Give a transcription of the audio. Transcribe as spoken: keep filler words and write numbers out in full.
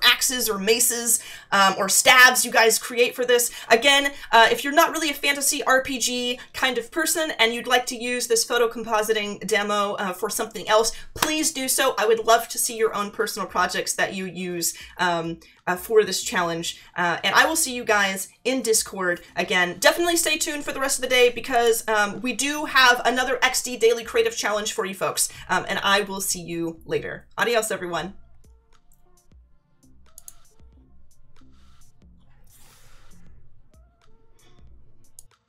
axes or maces um, or staves you guys create for this. Again, uh, if you're not really a fantasy R P G kind of person and you'd like to use this photo compositing demo uh, for something else, please do so. I would love to see your own personal projects that you use um, uh, for this challenge. Uh, and I will see you guys in Discord. Again, definitely stay tuned for the rest of the day because um, we do have another X D Daily Creative Challenge for you folks. Um, and I will see you later. Adios, everyone.